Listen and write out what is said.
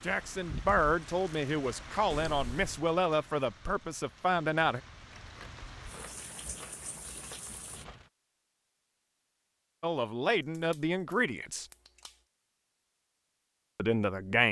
Jackson Bird told me he was calling on Miss Willella for the purpose of finding out. Of laden of the ingredients. Put into the game.